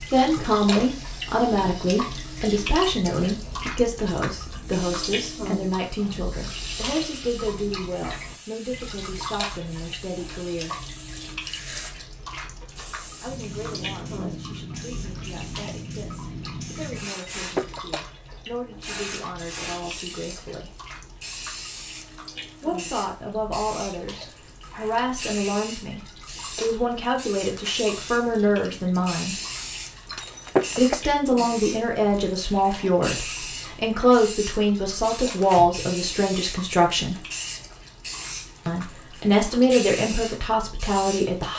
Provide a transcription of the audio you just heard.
Then calmly, automatically, and dispassionately he kissed the host, the hostess, and their 19 children. The horses did their duty well. No difficulty stopped them in their steady career. I was in great alarm lest she should greet me fiancé and kiss, but there was no occasion to fear, nor did she do the honors at all too gracefully. One thought, above all others, harassed and alarmed me. It was one calculated to shake firmer nerves than mine. It extends along the inner edge of a small fjord, enclosed between basaltic walls of the strangest construction, and estimated their imperfect hospitality at the